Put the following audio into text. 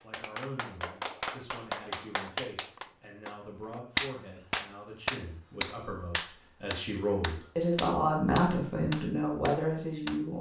like our own human, this one had a human face, and now the broad forehead, now the chin was uppermost as she rolled. It is all a matter for him to know whether it is you